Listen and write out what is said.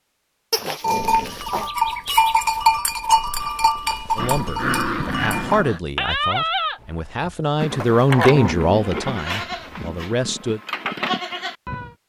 Lumber. Half-heartedly, I thought, and with half an eye to their own danger all the time, while the rest stood